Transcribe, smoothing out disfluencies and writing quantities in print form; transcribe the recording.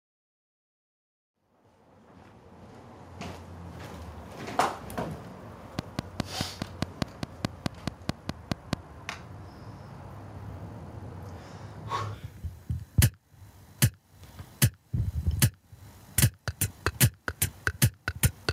(no speech)